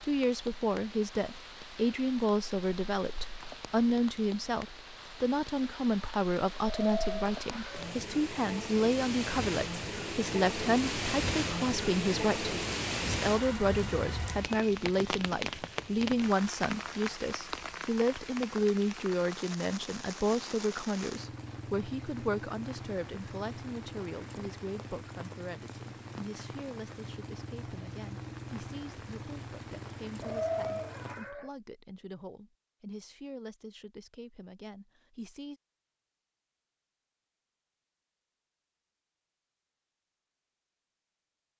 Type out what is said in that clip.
2 years before his death, Adrian Bolsover developed, unknown to himself, the not uncommon power of automatic writing. His 2 hands lay on the coverlets, his left hand tightly clasping his right. His elder brother George had married late in life, leaving 1 son, Eustace, who lived in the gloomy Georgian mansion at Bolsover Conyers, where he could work undisturbed in collecting material for his great book on heredity. In his fear lest it should escape him again, he seized the first book that came to his hand and plugged it into the hole. In his fear lest it should escape him again, he seized